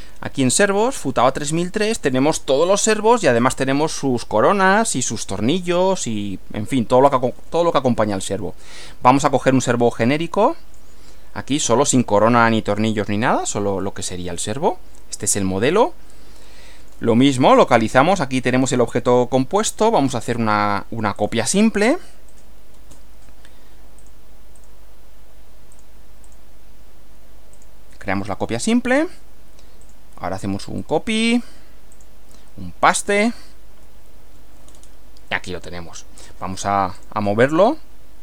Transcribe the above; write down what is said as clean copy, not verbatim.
Aquí en servos, Futaba 3003, tenemos todos los servos y además tenemos sus coronas y sus tornillos y, en fin, todo lo que acompaña al servo. Vamos a coger un servo genérico, aquí solo sin corona ni tornillos ni nada, solo lo que sería el servo. Este es el modelo. Lo mismo, localizamos, aquí tenemos el objeto compuesto, vamos a hacer una copia simple. Creamos la copia simple. Ahora hacemos un copy, un paste, y aquí lo tenemos. Vamos a moverlo